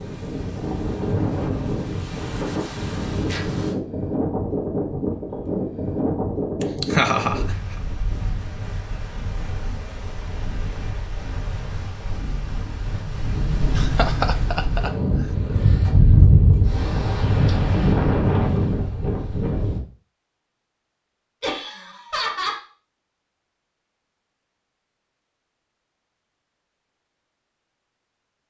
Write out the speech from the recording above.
(no speech)